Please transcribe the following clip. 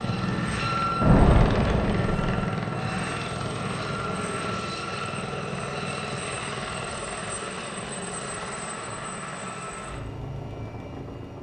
(no speech)